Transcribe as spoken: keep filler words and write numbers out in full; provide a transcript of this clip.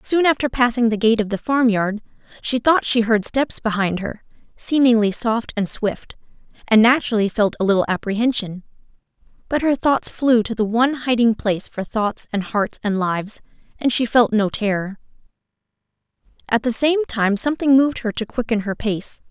Soon after passing the gate of the farmyard, she thought she heard steps behind her, seemingly soft and swift, and naturally felt a little apprehension. But her thoughts flew to the one hiding place for thoughts and hearts and lives, and she felt no terror. At the same time, something moved her to quicken her pace.